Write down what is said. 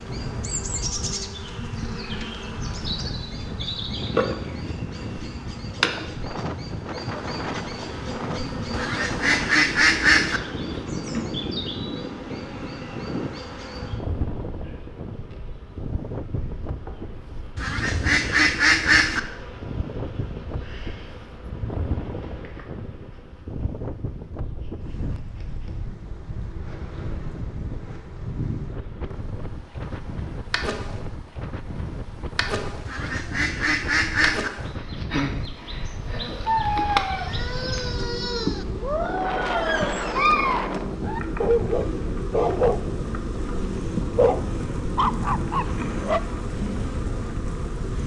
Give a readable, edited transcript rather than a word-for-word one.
(no speech)